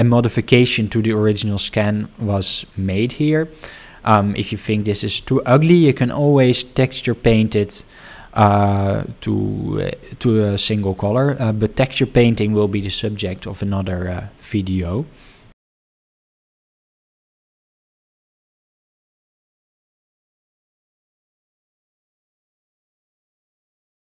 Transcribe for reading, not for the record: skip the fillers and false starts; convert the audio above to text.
modification to the original scan was made here. If you think this is too ugly, you can always texture paint it to a single color, but texture painting will be the subject of another video.